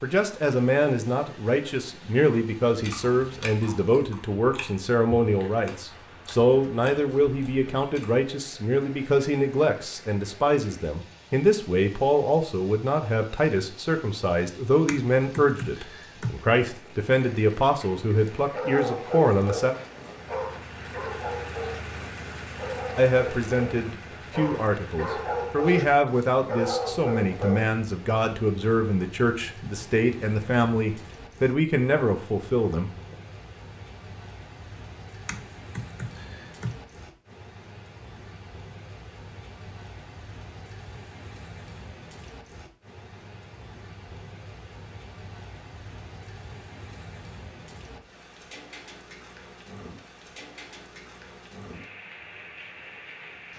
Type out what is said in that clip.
For just as a man is not righteous merely because he serves and is devoted to works and ceremonial rites, so neither will he be accounted righteous merely because he neglects and despises them. In this way Paul also would not have Titus circumcised, though these men urged it. And Christ defended the apostles who had plucked ears of corn on the Sabbath. I have presented few articles, for we have without this so many commands of God to observe in the church, the state, and the family, that we can never fulfill them.